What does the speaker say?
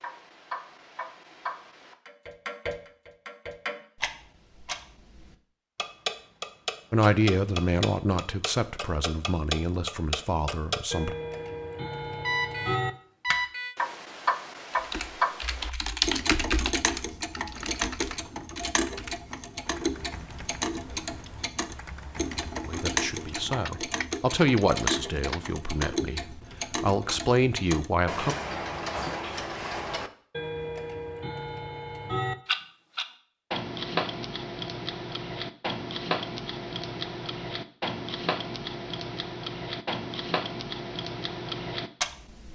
An idea that a man ought not to accept a present of money unless from his father or somebody. That it should be so. I'll tell you what, Mrs. Dale, if you'll permit me. I'll explain to you why I've come.